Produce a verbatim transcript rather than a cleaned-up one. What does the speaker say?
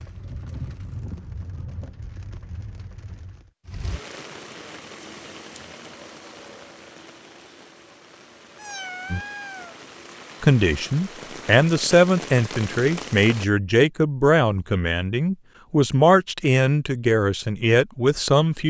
Condition, and the seventh Infantry, Major Jacob Brown commanding, was marched in to garrison it with some few